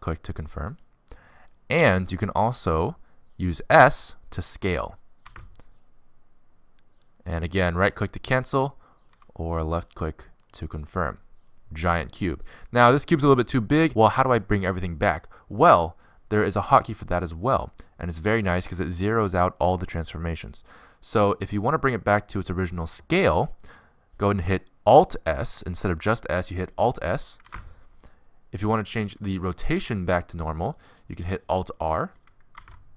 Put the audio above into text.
Click to confirm. And you can also use S to scale. And again, right click to cancel or left click to confirm. Giant cube. Now this cube's a little bit too big. Well, how do I bring everything back? Well, there is a hotkey for that as well. And it's very nice because it zeroes out all the transformations. So if you want to bring it back to its original scale, go ahead and hit Alt S. Instead of just S, you hit Alt S. If you want to change the rotation back to normal, you can hit Alt R.